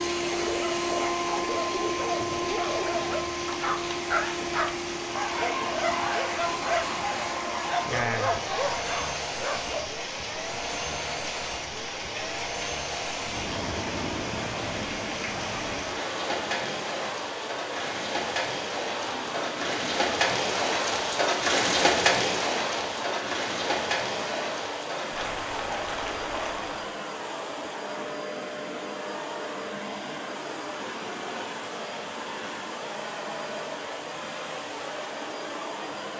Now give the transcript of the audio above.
(no speech)